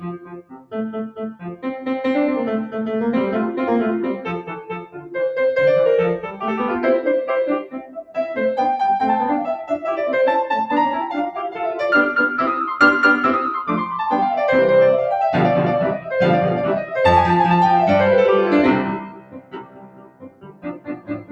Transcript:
(no speech)